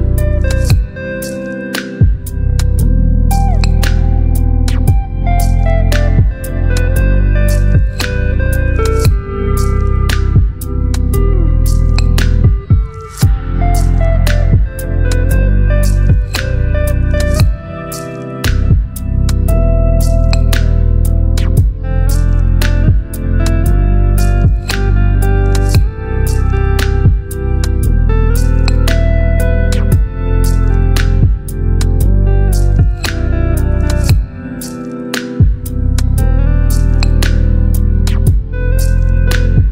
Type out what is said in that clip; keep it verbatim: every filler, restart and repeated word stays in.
(no speech)